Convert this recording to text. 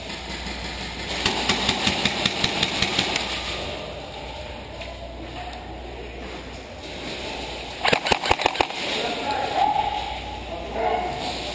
(no speech)